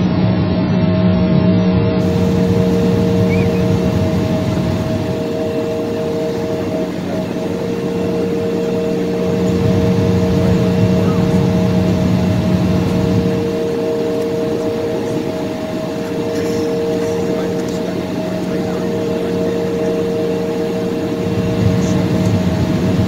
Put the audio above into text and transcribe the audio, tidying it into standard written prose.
(no speech)